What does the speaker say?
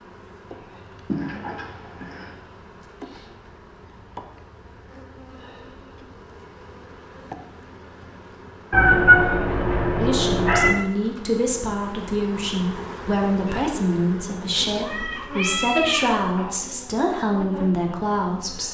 Oceans are unique to this part of the ocean, where in the presence of the ship whose 7 shrouds still hung from their clasps,